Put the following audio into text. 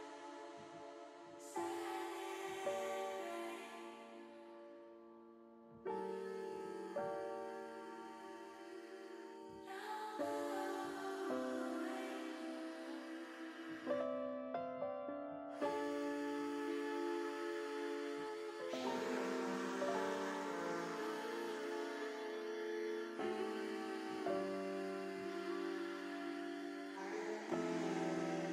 (no speech)